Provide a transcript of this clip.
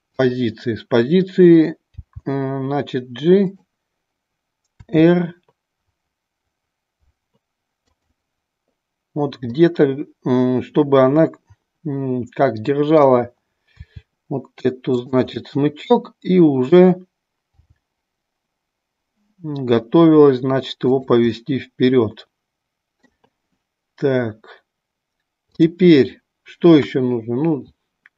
позиции. С позиции, значит, G, R, вот где-то, чтобы она как держала вот эту, значит, смычок и уже готовилась, значит, его повести вперед. Так, теперь что еще нужно? Ну,